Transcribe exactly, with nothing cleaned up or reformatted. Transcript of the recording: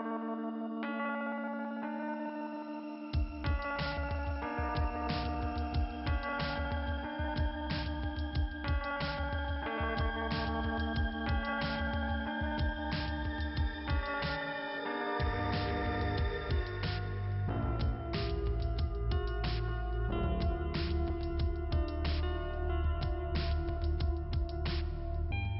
(no speech)